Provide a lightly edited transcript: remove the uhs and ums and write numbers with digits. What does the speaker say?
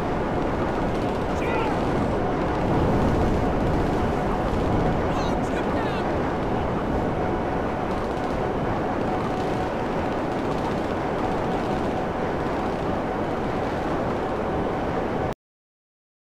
(no speech)